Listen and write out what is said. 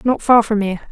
Not far from here.